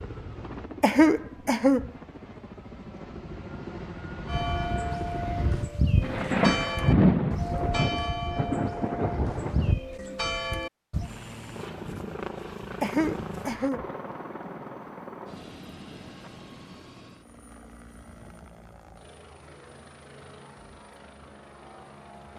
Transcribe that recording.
(no speech)